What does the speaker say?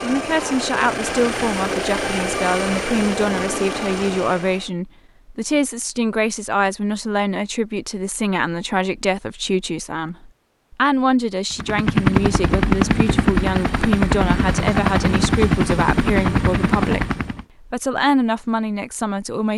When the curtain shut out the still form of the Japanese girl and the prima donna received her usual ovation, the tears that stood in Grace's eyes were not alone a tribute to the singer and the tragic death of Choo-Choo-san. Anne wondered as she drank in the music whether this beautiful young prima donna had ever had any scruples about appearing before the public. But I'll earn enough money next summer to almost